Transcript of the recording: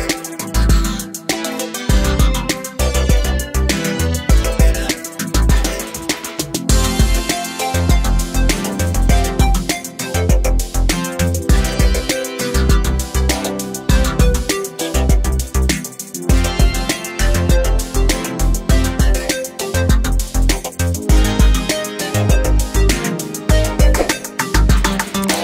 (no speech)